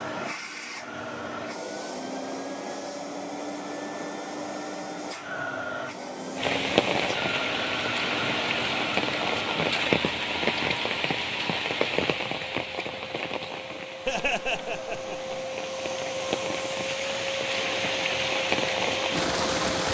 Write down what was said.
(no speech)